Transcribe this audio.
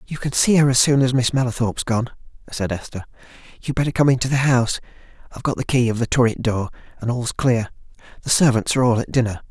"You can see her as soon as Miss Mellithorpe's gone," said Esther. "You better come into the house. I've got the key of the turret door, and all's clear. The servants are all at dinner."